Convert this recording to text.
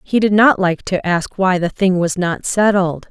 He did not like to ask why the thing was not settled.